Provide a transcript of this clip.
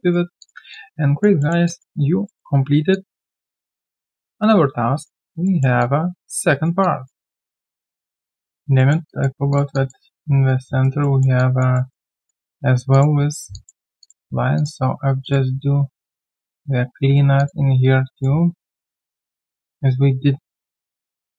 pivot. And great guys, you completed another task. We have a second part. Damn it, I forgot that in the center we have as well with lines, so I'll just do the clean up in here too, as we did